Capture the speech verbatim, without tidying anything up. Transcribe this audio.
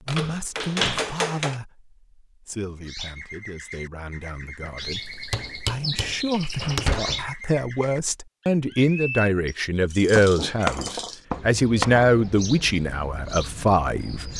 We must go farther, Sylvie panted as they ran down the garden. I'm sure things are at their worst. And in the direction of the Earl's house, as it was now the witching hour of five,